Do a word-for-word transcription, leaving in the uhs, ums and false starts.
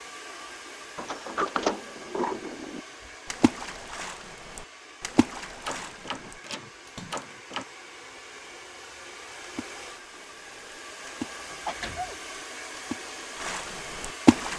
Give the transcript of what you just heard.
(no speech)